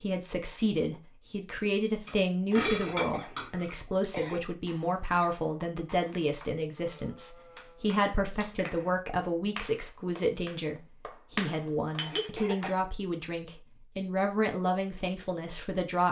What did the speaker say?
He had succeeded. He had created a thing new to the world, an explosive which would be more powerful than the deadliest in existence. He had perfected the work of a week's exquisite danger. He had won. The drop he would drink, in reverent loving thankfulness for the draught